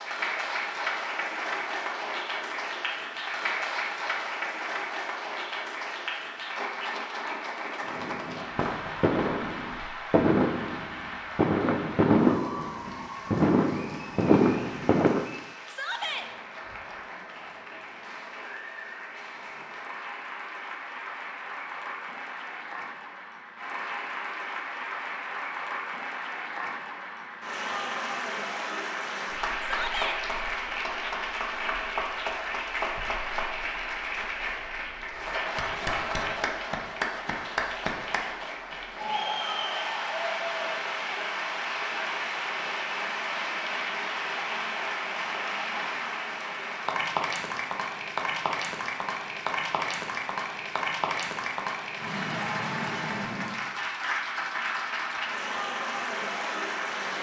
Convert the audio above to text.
(no speech)